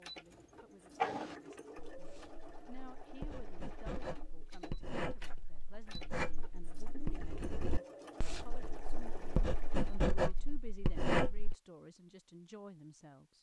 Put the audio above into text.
Now here were these dull people coming to interrupt their pleasant evening, and they wouldn't be able to politics and they were too busy then to read stories and just enjoy themselves.